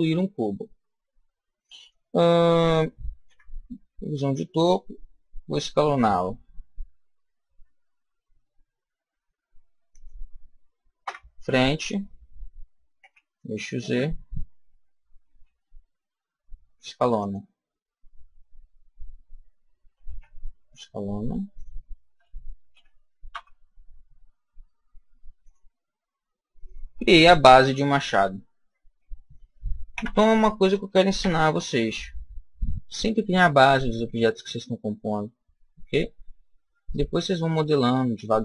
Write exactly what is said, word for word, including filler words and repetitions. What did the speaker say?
construir um cubo. Hum, visão de topo, vou escaloná-lo. Frente, eixo Z, escalona, escalona, criei a base de um machado. Então é uma coisa que eu quero ensinar a vocês. Sempre criar a base dos objetos que vocês estão compondo, ok? Depois vocês vão modelando devagar.